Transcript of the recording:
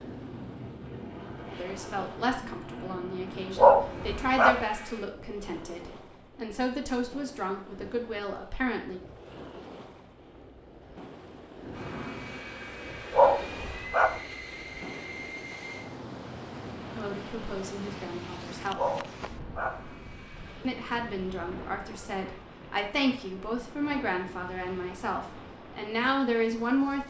Others felt less comfortable on the occasion. They tried their best to look contented, and so the toast was drunk with a goodwill apparently mode of proposing his grandfather's health. When it had been drunk, Arthur said, "I thank you both for my grandfather and myself, and now there is one more